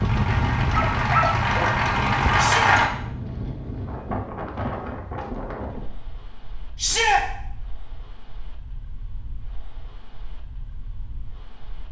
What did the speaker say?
Shit!